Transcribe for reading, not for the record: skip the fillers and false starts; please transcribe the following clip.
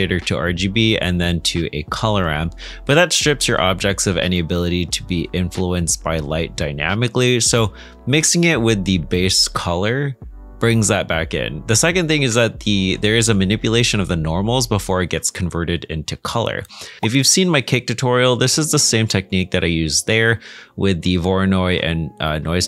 to RGB and then to a color ramp, but that strips your objects of any ability to be influenced by light dynamically. So mixing it with the base color brings that back in. The second thing is that there is a manipulation of the normals before it gets converted into color. If you've seen my cake tutorial, this is the same technique that I used there with the Voronoi and noise